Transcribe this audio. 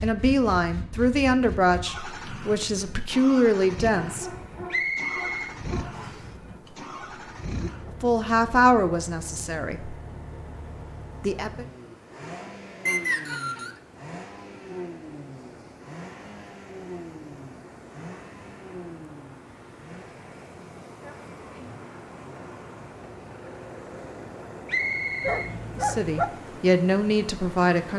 in a beeline through the underbrush, which is peculiarly dense. Full half-hour was necessary. The epic... city. You had no need to provide a